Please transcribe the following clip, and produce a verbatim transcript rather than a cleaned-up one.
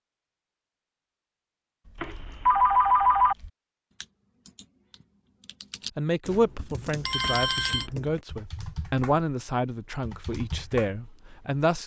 and make a whip for Frank to drive the sheep and goats with, and one in the side of the trunk for each stair, and thus